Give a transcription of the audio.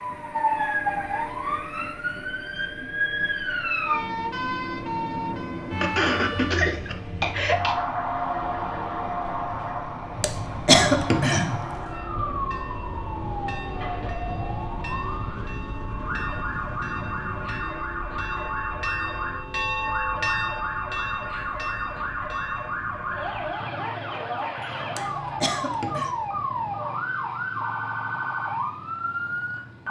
(no speech)